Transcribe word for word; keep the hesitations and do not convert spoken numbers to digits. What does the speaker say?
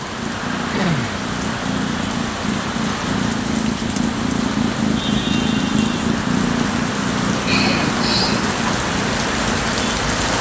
(no speech)